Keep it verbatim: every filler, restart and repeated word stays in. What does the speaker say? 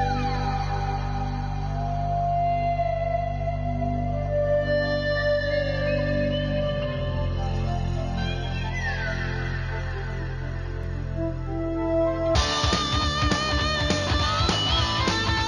(no speech)